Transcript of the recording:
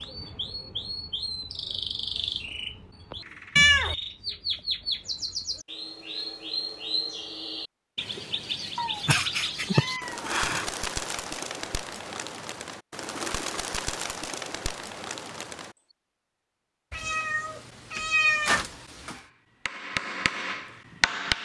(no speech)